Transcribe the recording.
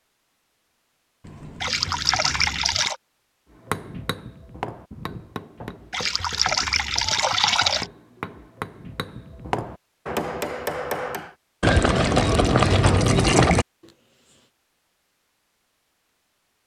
(no speech)